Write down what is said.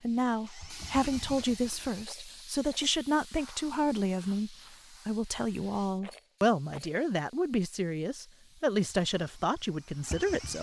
And now, having told you this first, so that you should not think too hardly of me, I will tell you all. Well, my dear, that would be serious. At least I should have thought you would consider it so.